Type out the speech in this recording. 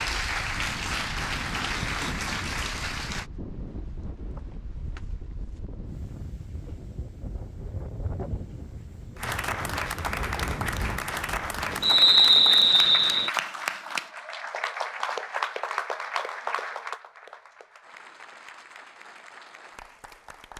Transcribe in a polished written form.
(no speech)